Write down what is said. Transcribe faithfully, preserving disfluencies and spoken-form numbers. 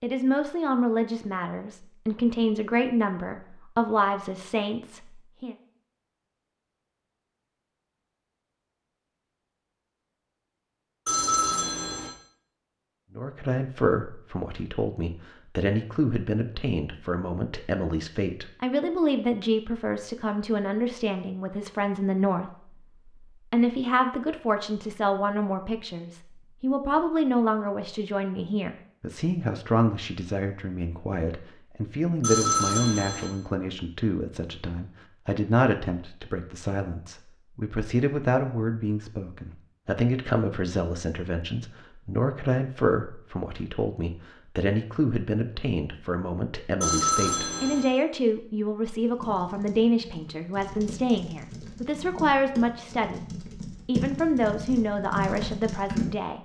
It is mostly on religious matters and contains a great number of lives of saints, hymns, nor could I infer, from what he told me, that any clue had been obtained for a moment to Emily's fate. I really believe that G prefers to come to an understanding with his friends in the north, and if he have the good fortune to sell one or more pictures, he will probably no longer wish to join me here. But seeing how strongly she desired to remain quiet, and feeling that it was my own natural inclination too at such a time, I did not attempt to break the silence. We proceeded without a word being spoken. Nothing had come of her zealous interventions, nor could I infer, from what he told me, that any clue had been obtained for a moment to Emily's fate. In a day or two, you will receive a call from the Danish painter who has been staying here, but this requires much study, even from those who know the Irish of the present day.